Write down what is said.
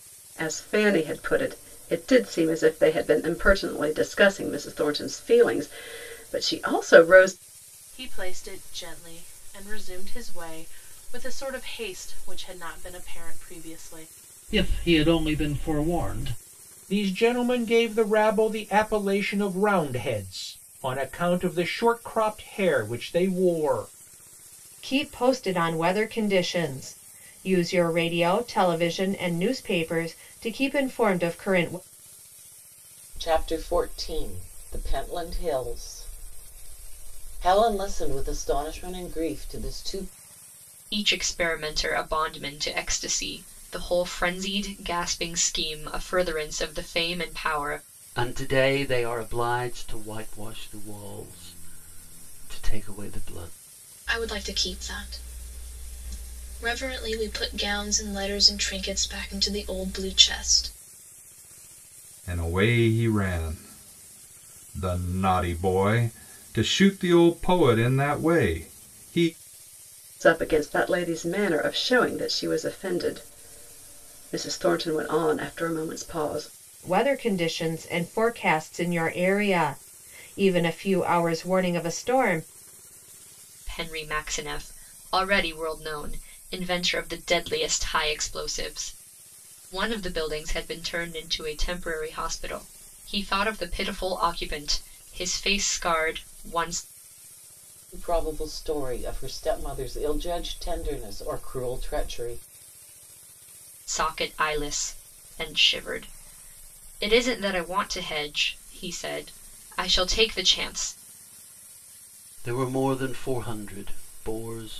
As Fanny had put it, it did seem as if they had been impertinently discussing Mrs. Thornton's feelings, but she also rose. He placed it gently, and resumed his way, with a sort of haste which had not been apparent previously. If he had only been forewarned. These gentlemen gave the rabble the appellation of Roundheads, on account of the short-cropped hair which they wore. Keep posted on weather conditions. Use your radio, television, and newspapers to keep informed of current. Chapter 14. The Pentland Hills. Helen listened with astonishment and grief to this each experimenter a bondman to ecstasy, the whole frenzied, gasping scheme a furtherance of the fame and power. And today they are obliged to whitewash the walls, to take away the blood. I would like to keep that. Reverently we put gowns and letters and trinkets back into the old blue chest. And away he ran, the naughty boy, to shoot the old poet in that way. He up against that lady's manner of showing that she was offended. Mrs. Thornton went on after a moment's pause. Weather conditions and forecasts in your area. Even a few hours' warning of a storm. Henry Maxineff, already world-known, inventor of the deadliest high explosives. One of the buildings had been turned into a temporary hospital. He thought of the pitiful occupant, his face scarred, once improbable story of her stepmother's ill-judged tenderness or cruel treachery. Socket eyeless, and shivered. It isn't that I want to hedge, he said. I shall take the chance. There were more than 400 Boers,